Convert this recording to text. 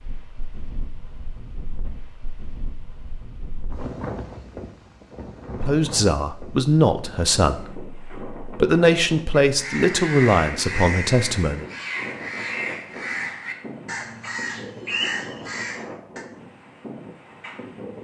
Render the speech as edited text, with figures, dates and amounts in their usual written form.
Proposed Tsar was not her son, but the nation placed little reliance upon her testimony.